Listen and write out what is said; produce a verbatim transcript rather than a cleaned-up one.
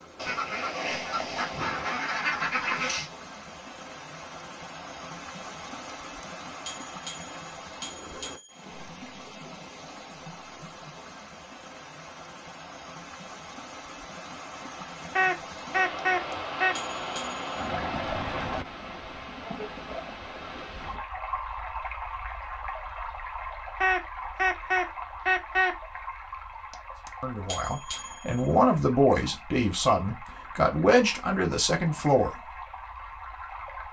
A while, and one of the boys, Dave Sutton, got wedged under the second floor.